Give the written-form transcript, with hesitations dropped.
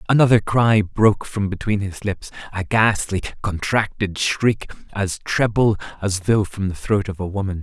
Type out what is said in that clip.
Another cry broke from between his lips, a ghastly, contracted shriek, as treble as though from the throat of a woman.